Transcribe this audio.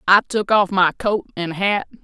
I took off my coat and hat